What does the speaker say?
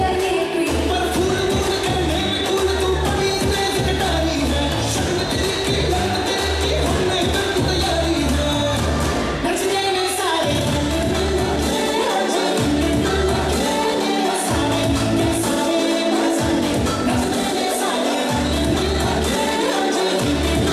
(no speech)